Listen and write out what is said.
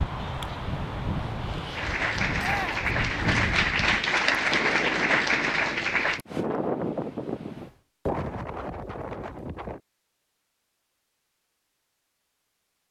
(no speech)